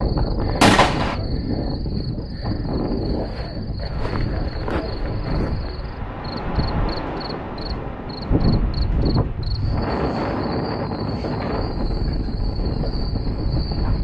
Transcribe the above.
(no speech)